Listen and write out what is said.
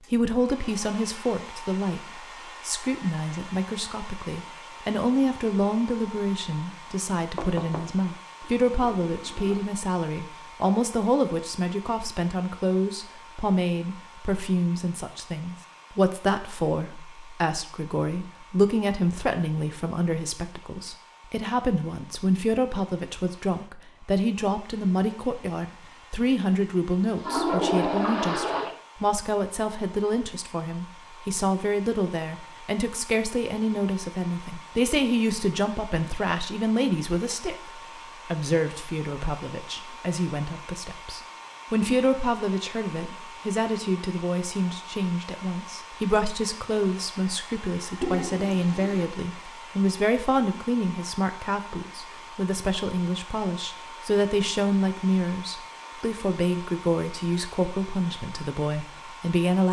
He would hold a piece on his fork to the light, scrutinize it microscopically, and only after long deliberation decide to put it in his mouth. Fyodor Pavlovitch paid him a salary, almost the whole of which Smerdyakovv spent on clothes, pomade, perfumes, and such things. "What's that for?" asked Grigory, looking at him threateningly from under his spectacles. It happened once, when Fyodor Pavlovitch was drunk, that he dropped in the muddy courtyard 300-ruble notes, which he had only just read. Moscow itself had little interest for him. He saw very little there, and took scarcely any notice of anything. "They say he used to jump up and thrash even ladies with a stick," observed Fyodor Pavlovitch, as he went up the steps. When Fyodor Pavlovitch heard of it, his attitude to the boy seemed changed at once. He brushed his clothes most scrupulously twice a day invariably, and was very fond of cleaning his smart calf boots with a special English polish, so that they shone like mirrors. He forbade Grigory to use corporal punishment to the boy, and began